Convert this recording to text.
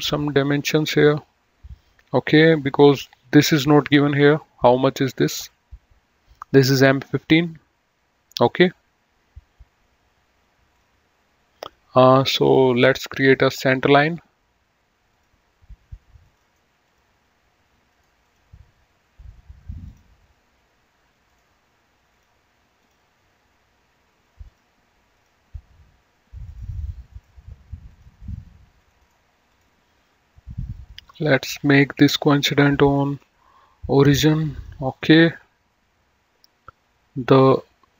some dimensions here. Okay, because this is not given here. How much is this? This is M15. Okay. So let's create a center line. Let's make this coincident on origin. Okay. The